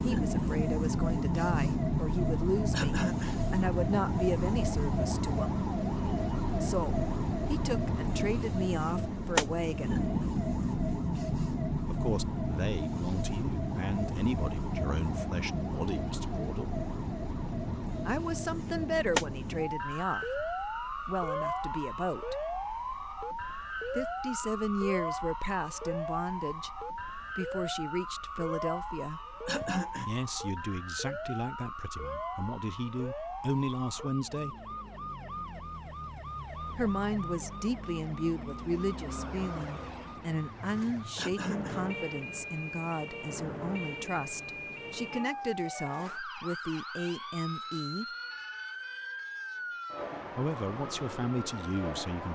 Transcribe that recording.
He was afraid I was going to die, or he would lose me, and I would not be of any service to him. So, he took and traded me off for a wagon. Of course, they belong to you, and anybody with your own flesh and body, Mr. Caudle. I was something better when he traded me off. Well enough to be about. 57 years were passed in bondage before she reached Philadelphia. Yes, you'd do exactly like that, pretty one. And what did he do? Only last Wednesday? Her mind was deeply imbued with religious feeling and an unshaken confidence in God as her only trust. She connected herself with the AME. However, what's your family to you so you can